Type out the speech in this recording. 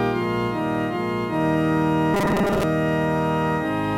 (no speech)